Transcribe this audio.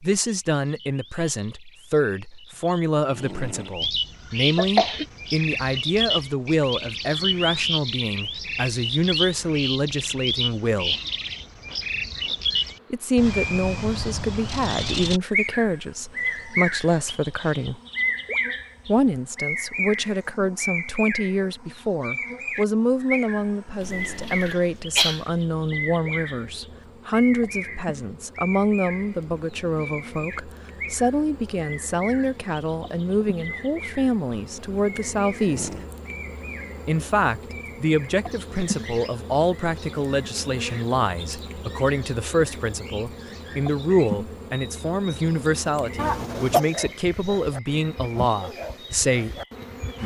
This is done in the present, third, formula of the principle, namely, in the idea of the will of every rational being as a universally legislating will. It seemed that no horses could be had, even for the carriages, much less for the carting. One instance, which had occurred some 20 years before, was a movement among the peasants to emigrate to some unknown warm rivers. Hundreds of peasants, among them the Bogocharovo folk, suddenly began selling their cattle and moving in whole families toward the southeast. In fact, the objective principle of all practical legislation lies, according to the first principle, in the rule and its form of universality, which makes it capable of being a law, say,